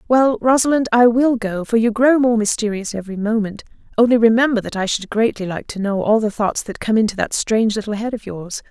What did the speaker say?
Well, Rosalind, I will go, for you grow more mysterious every moment. Only remember that I should greatly like to know all the thoughts that come into that strange little head of yours.